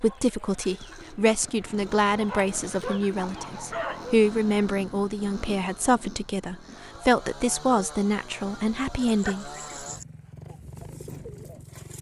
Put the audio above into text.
with difficulty, rescued from the glad embraces of her new relatives, who, remembering all the young pair had suffered together, felt that this was the natural and happy ending.